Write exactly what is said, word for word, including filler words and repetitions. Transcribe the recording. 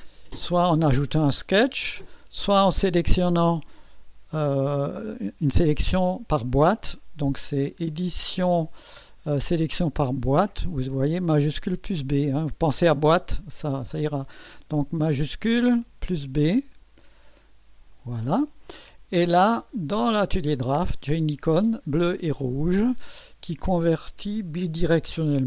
soit en ajoutant un sketch, soit en sélectionnant euh, une sélection par boîte. Donc c'est édition, euh, sélection par boîte, vous voyez, majuscule plus B, hein. Pensez à boîte, ça, ça ira. Donc majuscule plus B, voilà. Et là, dans l'atelier draft, j'ai une icône bleue et rouge qui convertit bidirectionnellement